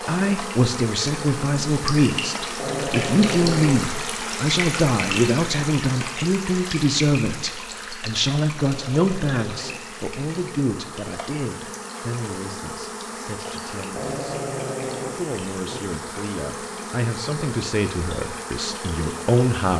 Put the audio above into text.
I was their sacrificial priest. If you kill me, I shall die without having done anything to deserve it, and shall have got no thanks for all the good that I did. Tell me your business, said Titanius. Before Nurse Euryclea, I have something to say to her. Is in your own house.